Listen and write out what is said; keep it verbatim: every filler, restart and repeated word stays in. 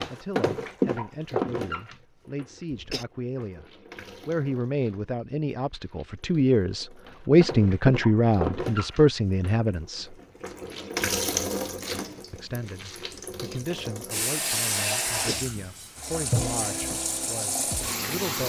Attila, having entered Italy, laid siege to Aquileia, where he remained without any obstacle for two years, wasting the country round and dispersing the inhabitants. Extended. The condition of white bondmen in Virginia, according to Lodge, was little better